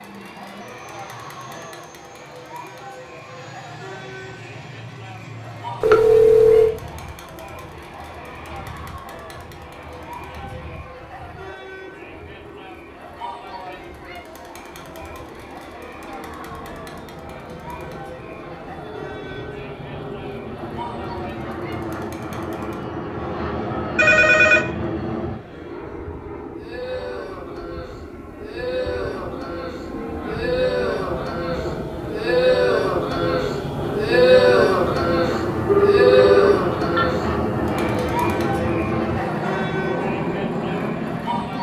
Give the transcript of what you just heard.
(no speech)